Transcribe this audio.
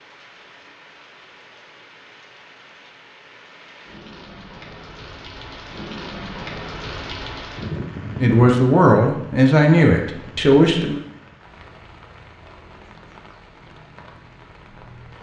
It was the world as I knew it. So is